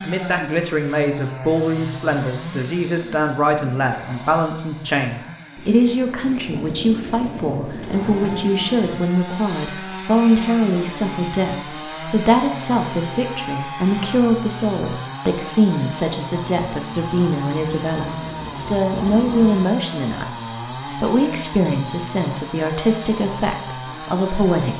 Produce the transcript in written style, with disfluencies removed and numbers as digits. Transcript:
Amid that glittering maze of ballroom splendours, diseases stand right and left, unbalanced and chained. It is your country which you fight for, and for which you should, when required, voluntarily suffer death. But that itself is victory, and the cure of the soul. Like scenes such as the death of Zerbino and Isabella stir no real emotion in us, but we experience a sense of the artistic effect of a poetic